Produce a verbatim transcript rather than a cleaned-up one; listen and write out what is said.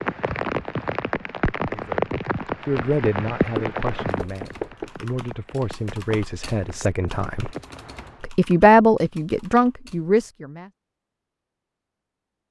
He regretted not having questioned the man, in order to force him to raise his head a second time. If you babble, if you get drunk, you risk your master.